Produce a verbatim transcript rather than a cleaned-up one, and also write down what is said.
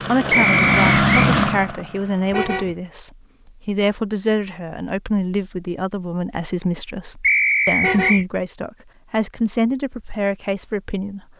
On account of his wife's spotless character he was unable to do this. He therefore deserted her and openly lived with the other woman as his mistress. Down, continued Greystock, has consented to prepare a case for opinion,